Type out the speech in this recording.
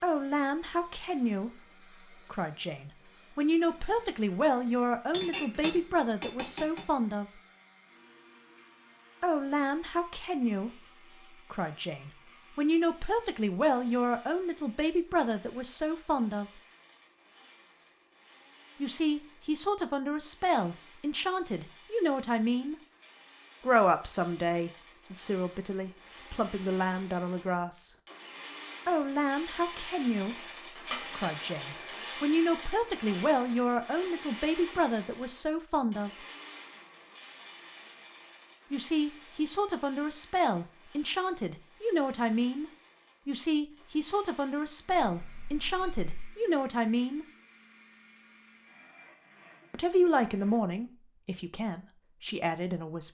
"Oh, lamb, how can you?" cried Jane, "when you know perfectly well you're our own little baby brother that we're so fond of." "Oh, lamb, how can you?" cried Jane, "when you know perfectly well you're our own little baby brother that we're so fond of." "You see, he's sort of under a spell, enchanted, you know what I mean." "Grow up some day," said Cyril bitterly, plumping the lamb down on the grass. "Oh, lamb, how can you?" cried Jane, "when you know perfectly well you're our own little baby brother that we're so fond of." "You see, he's sort of under a spell, enchanted, you know what I mean." "You see, he's sort of under a spell, enchanted, you know what I mean." "Whatever you like in the morning, if you can," she added in a whisper.